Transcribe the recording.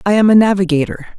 I am a navigator.